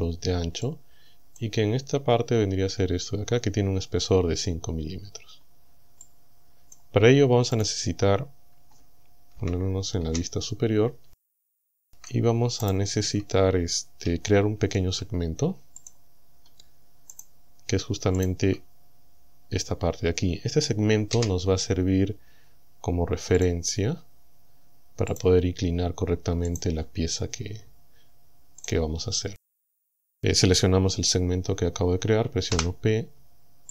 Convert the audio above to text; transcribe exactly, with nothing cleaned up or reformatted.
de ancho y que en esta parte vendría a ser esto de acá, que tiene un espesor de cinco milímetros. Para ello vamos a necesitar ponernos en la vista superior y vamos a necesitar este, crear un pequeño segmento que es justamente esta parte de aquí. Este segmento nos va a servir como referencia para poder inclinar correctamente la pieza que, que vamos a hacer. Eh, seleccionamos el segmento que acabo de crear, presiono P